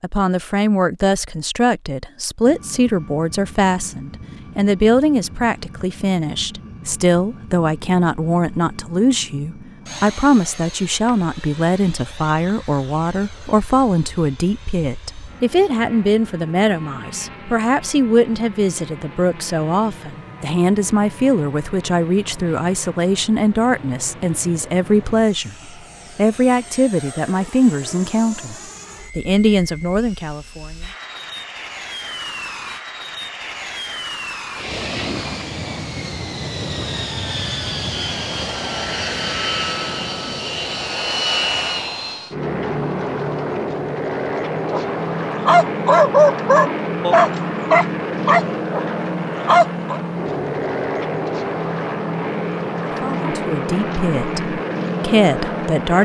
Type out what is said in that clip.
Upon the framework thus constructed, split cedar boards are fastened, and the building is practically finished. Still, though I cannot warrant not to lose you, I promise that you shall not be led into fire or water or fall into a deep pit. If it hadn't been for the meadow mice, perhaps he wouldn't have visited the brook so often. The hand is my feeler with which I reach through isolation and darkness and seize every pleasure, every activity that my fingers encounter. The Indians of Northern California fall into a deep pit. Ked, that darted